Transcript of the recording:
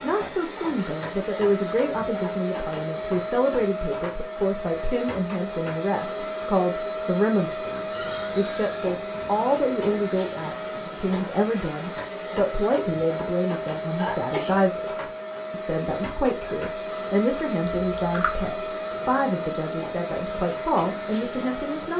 Not so soon, though, but that there was a great opposition in the Parliament to a celebrated paper put forth by Pym and Hampden and the rest, called the Remonstrance, which set forth all the illegal acts the king had ever done, but politely laid the blame of them on his bad advisers. He said that was quite true, and Mr. Hampden was bound to pay. 5 of the judges said that was quite false, and Mr. Hampden was not